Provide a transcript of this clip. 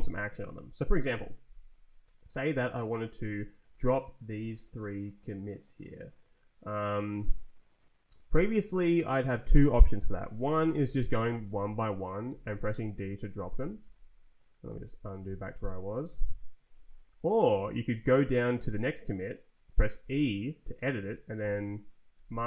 some action on them. So for example, say that I wanted to drop these 3 commits here. Previously, I'd have 2 options for that. One is just going one by one and pressing D to drop them. Let me just undo back to where I was. Or you could go down to the next commit, press E to edit it, and then